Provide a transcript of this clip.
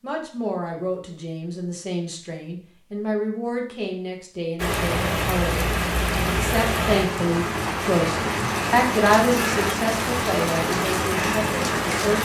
Much more I wrote to James in the same strain, and my reward came next day in the shape of holidays, except, thankfully, closely. The fact that I was a successful playwright made me happy.